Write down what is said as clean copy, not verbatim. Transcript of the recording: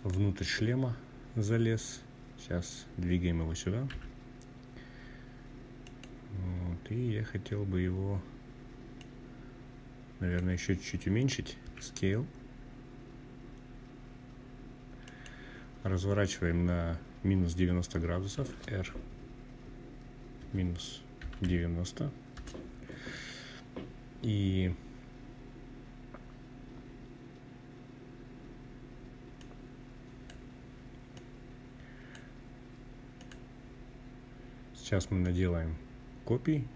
внутрь шлема залез. Сейчас двигаем его сюда. Вот, и я хотел бы его, наверное, еще чуть-чуть уменьшить. Scale. Разворачиваем на минус 90 градусов. R минус 90. И сейчас мы наделаем копий